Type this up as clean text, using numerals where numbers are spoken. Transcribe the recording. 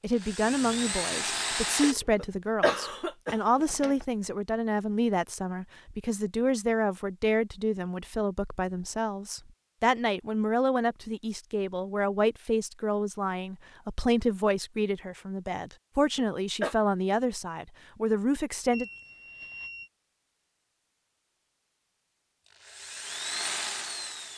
It had begun among the boys, but soon spread to the girls, and all the silly things that were done in Avonlea that summer, because the doers thereof were dared to do them, would fill a book by themselves. That night, when Marilla went up to the east gable, where a white-faced girl was lying, a plaintive voice greeted her from the bed. Fortunately, she fell on the other side, where the roof extended.